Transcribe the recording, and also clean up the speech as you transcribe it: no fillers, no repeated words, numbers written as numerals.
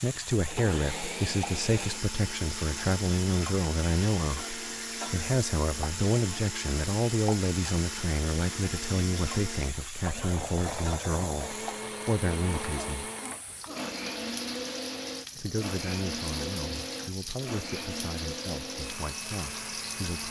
Next to a hair lip, this is the safest protection for a traveling young girl that I know of. It has, however, the one objection that all the old ladies on the train are likely to tell you what they think of Catherine Fullerton-Gerould, or their Kinsey. To go to the dining car alone, you will probably sit beside himself with White House.